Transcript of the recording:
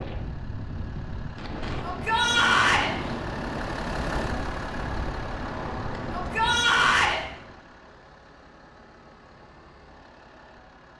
(no speech)